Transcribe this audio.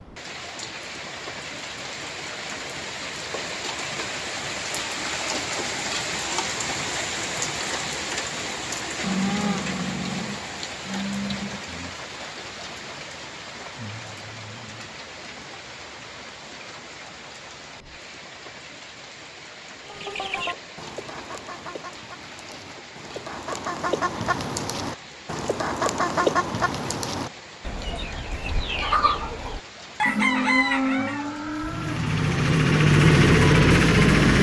(no speech)